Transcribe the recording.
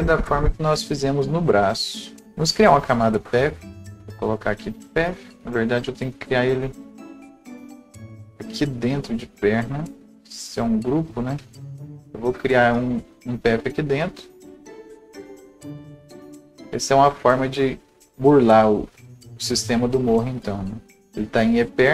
Da forma que nós fizemos no braço. Vamos criar uma camada path. Vou colocar aqui path. Na verdade eu tenho que criar ele aqui dentro de perna. Se é um grupo, né? Eu vou criar um path aqui dentro. Essa é uma forma de burlar o sistema do morro, então, né? Ele está em ePer.